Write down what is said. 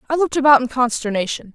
I looked about in consternation.